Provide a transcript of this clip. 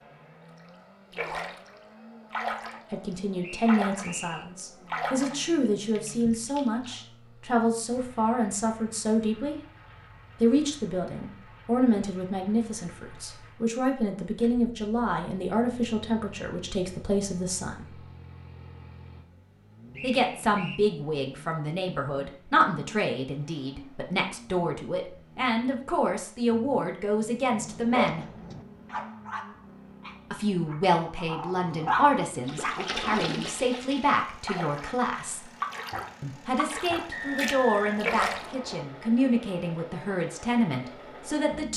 had continued 10 minutes in silence. "Is it true that you have seen so much, traveled so far, and suffered so deeply?" They reached the building, ornamented with magnificent fruits, which ripen at the beginning of July in the artificial temperature which takes the place of the sun. "They get some bigwig from the neighborhood, not in the trade, indeed, but next door to it. And, of course, the award goes against the men. A few well-paid London artisans will carry you safely back to your class. Had escaped through the door in the back kitchen, communicating with the herd's tenement, so that the